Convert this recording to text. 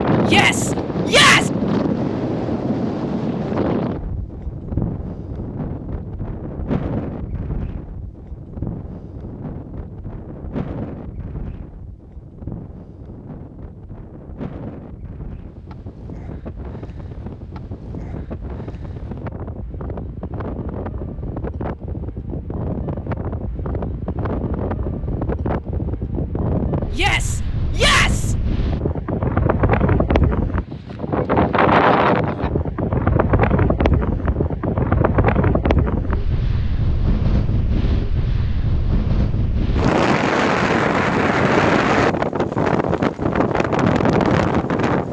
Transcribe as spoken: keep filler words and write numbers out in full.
Yes! Yes! Yes! Yes!